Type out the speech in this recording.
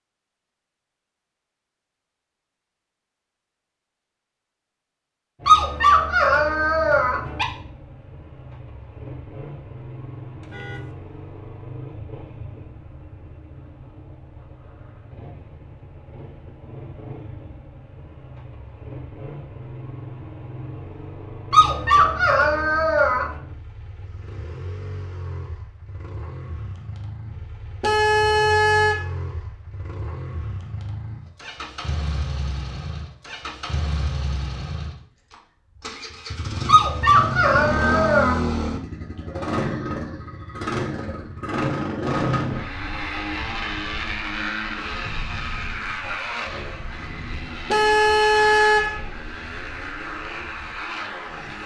(no speech)